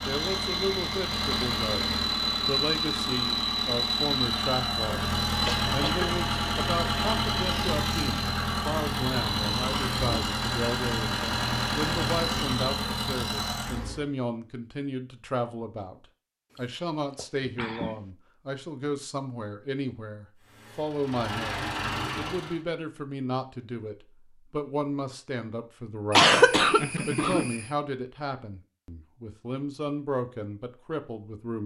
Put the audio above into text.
There was a little vegetable garden, the legacy of former track ball. And there was about half a decade of farmland on either side of the railroad. When the wife went out to service, and Semyon continued to travel about. I shall not stay here long. I shall go somewhere, anywhere. Follow my head. It would be better for me not to do it, but one must stand up for the right. But tell me, how did it happen? With limbs unbroken, but crippled with rheumatism.